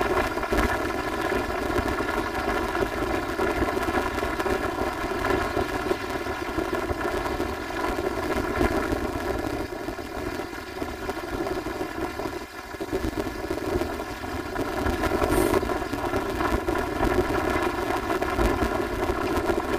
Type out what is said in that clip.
(no speech)